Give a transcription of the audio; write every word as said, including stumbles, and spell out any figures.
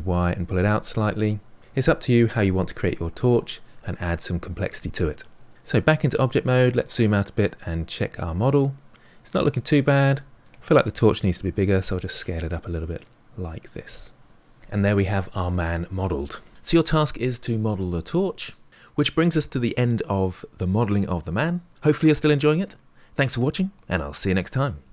wire and pull it out slightly. It's up to you how you want to create your torch and add some complexity to it. So back into object mode, let's zoom out a bit and check our model. It's not looking too bad. I feel like the torch needs to be bigger, so I'll just scale it up a little bit like this. And there we have our man modelled. So your task is to model the torch, which brings us to the end of the modelling of the man. Hopefully you're still enjoying it. Thanks for watching, and I'll see you next time.